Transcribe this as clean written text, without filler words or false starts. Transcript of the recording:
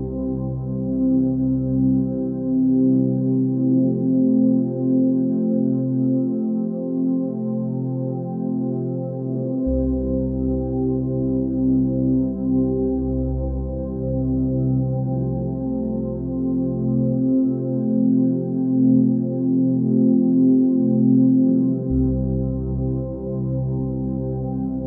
(no speech)